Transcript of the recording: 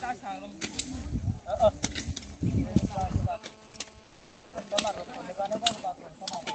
(no speech)